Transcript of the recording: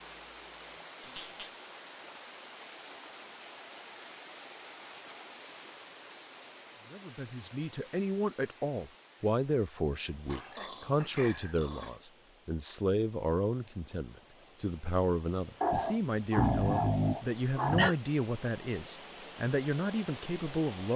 Never bent his knee to anyone at all. Why therefore should we, contrary to their laws, enslave our own contentment to the power of another? See, my dear fellow, that you have no idea what that is, and that you're not even capable of